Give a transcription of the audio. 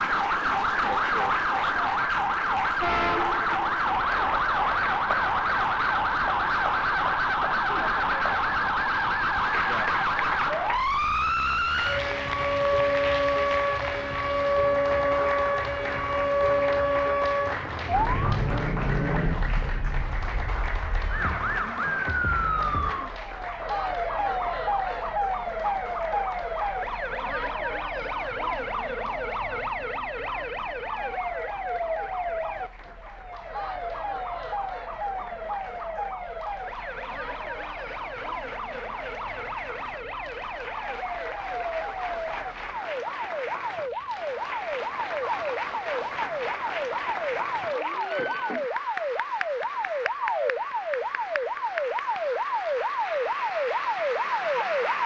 (no speech)